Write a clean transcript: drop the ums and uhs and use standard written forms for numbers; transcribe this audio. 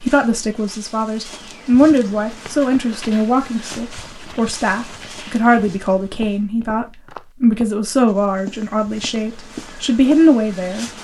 He thought the stick was his father's, and wondered why so interesting a walking stick, or staff, it could hardly be called a cane, he thought, because it was so large and oddly shaped, should be hidden away there,